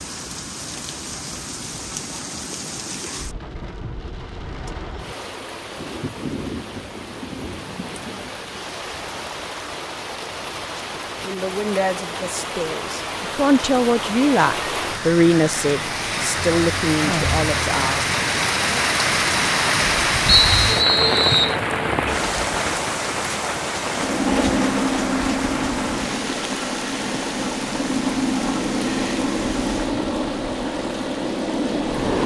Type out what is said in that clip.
In the windows of the stairs. I can't tell what you like, Verena said, still looking into Olive's eyes.